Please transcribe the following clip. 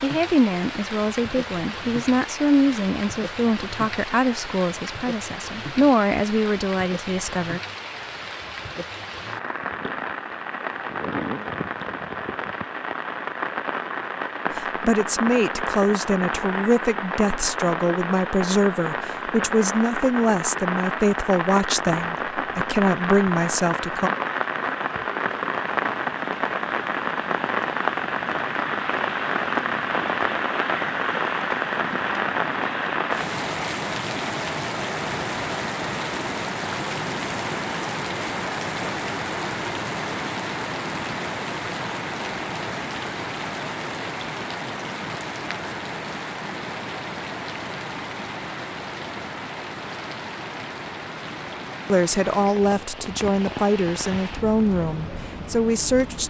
A heavy man as well as a big one, he was not so amusing and so fluent to talk her out of school as his predecessor, nor, as we were delighted to discover, but its mate closed in a terrific death struggle with my preserver, which was nothing less than my faithful watch thing. I cannot bring myself to call. Had all left to join the fighters in the throne room, so we searched